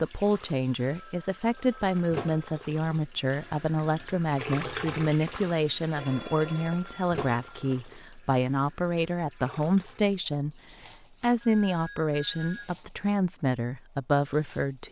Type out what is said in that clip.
The pole changer is affected by movements of the armature of an electromagnet through the manipulation of an ordinary telegraph key by an operator at the home station, as in the operation of the transmitter above referred to.